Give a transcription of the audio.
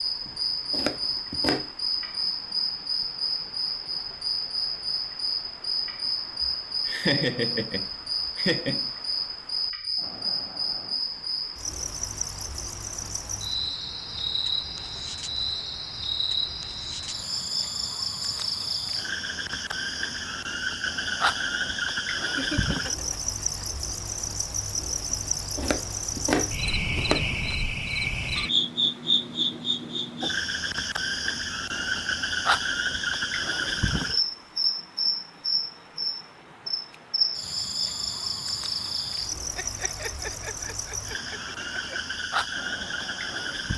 (no speech)